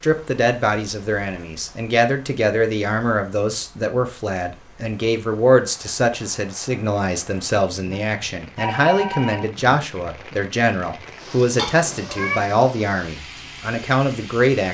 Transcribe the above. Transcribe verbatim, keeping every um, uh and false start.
stripped the dead bodies of their enemies, and gathered together the armor of those that were fled, and gave rewards to such as had signalized themselves in the action, and highly commended Joshua, their general, who was attested to by all the army, on account of the great